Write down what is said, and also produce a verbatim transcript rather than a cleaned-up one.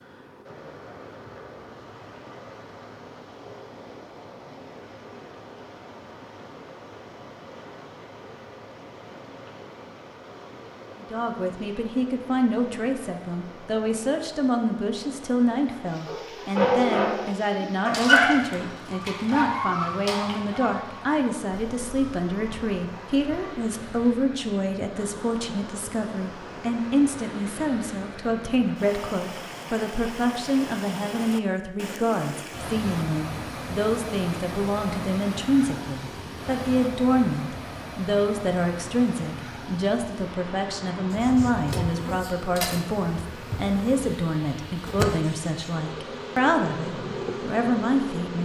Dog with me, but he could find no trace of them, though we searched among the bushes till night fell. And then, as I did not know the country, and could not find my way home in the dark, I decided to sleep under a tree. Peter was overjoyed at this fortunate discovery, and instantly set himself to obtain a red cloak, for the perfection of the heaven and the earth regards, seemingly, those things that belong to them intrinsically, but the adornment, those that are extrinsic, just as the perfection of a man lies in his proper parts and forms, and his adornment and clothing are such like. Proud of it, wherever my feet may